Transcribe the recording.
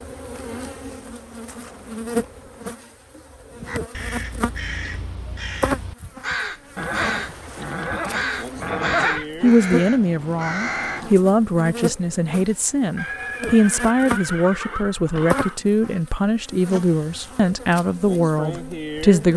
He was the enemy of wrong. He loved righteousness and hated sin. He inspired his worshippers with rectitude and punished evildoers. Sent out of the world. 'Tis the